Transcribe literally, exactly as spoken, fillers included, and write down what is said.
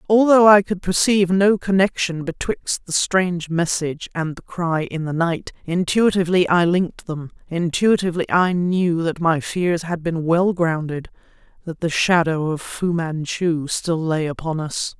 Although I could perceive no connection betwixt the strange message and the cry in the night, intuitively I linked them. Intuitively I knew that my fears had been well grounded, that the shadow of Fu Manchu still lay upon us.